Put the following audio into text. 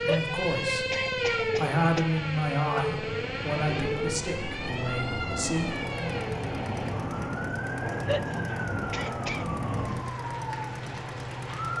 Of course, I had him in my eye when I took the stick away, see?